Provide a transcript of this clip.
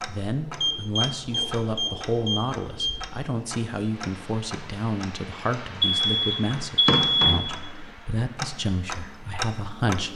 Then, unless you fill up the whole Nautilus, I don't see how you can force it down into the heart of these liquid masses. But at this juncture, I have a hunch